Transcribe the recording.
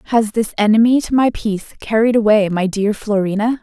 Has this enemy to my peace carried away my dear Florina?